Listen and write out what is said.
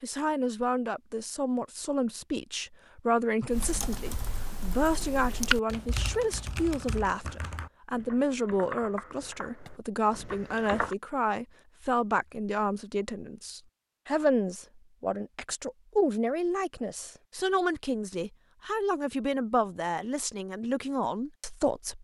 His Highness wound up this somewhat solemn speech rather inconsistently, bursting out into one of his shrillest peals of laughter, and the miserable Earl of Gloucester, with a gasping, unearthly cry, fell back in the arms of the attendants. "Heavens, what an extraordinary likeness!" "Sir Norman Kingsley, how long have you been above there, listening and looking on?" Thoughts